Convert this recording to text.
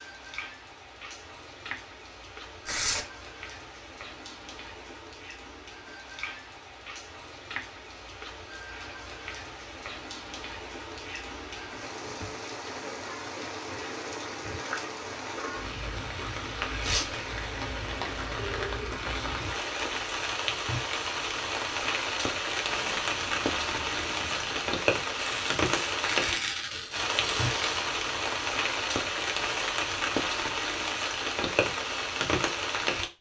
(no speech)